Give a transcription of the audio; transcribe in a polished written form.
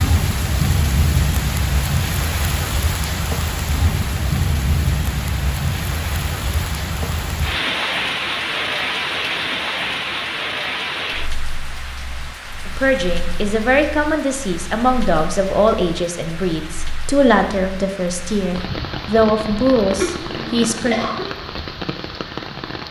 Purging is a very common disease among dogs of all ages and breeds, two latter of the first tier, though of Burros, he is